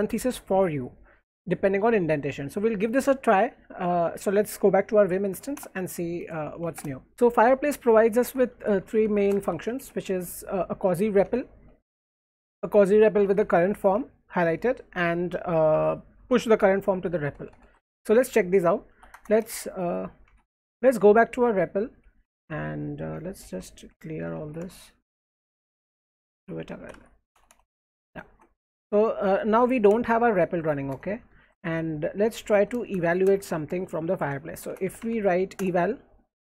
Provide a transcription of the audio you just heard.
parenthesis for you depending on indentation. So we'll give this a try. So let's go back to our Vim instance and see what's new. So Fireplace provides us with 3 main functions, which is a cozy REPL with the current form highlighted, and push the current form to the REPL. So let's check these out. Let's go back to our REPL, and let's just clear all this. Do it again. Yeah. So now we don't have our REPL running, okay? And let's try to evaluate something from the Fireplace. So if we write eval